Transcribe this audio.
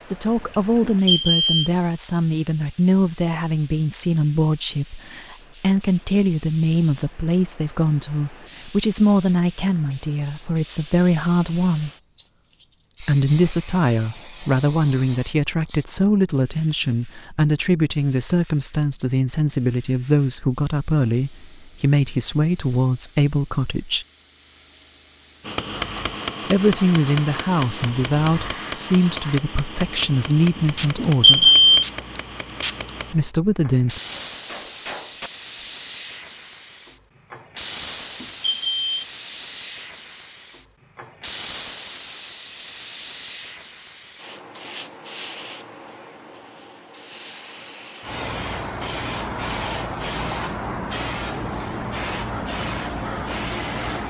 the talk of all the neighbors, and there are some even that know of their having been seen on board ship, and can tell you the name of the place they've gone to, which is more than I can, my dear, for it's a very hard one." And in this attire, rather wondering that he attracted so little attention, and attributing the circumstance to the insensibility of those who got up early, he made his way towards Abel Cottage. Everything within the house and without seemed to be the perfection of neatness and order. Mr. Witherdin